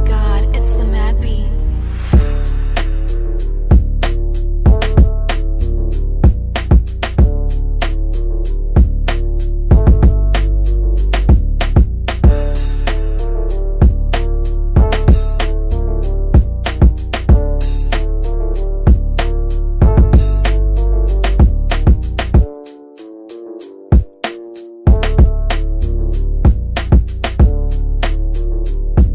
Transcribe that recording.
God, it's the Mad Beats.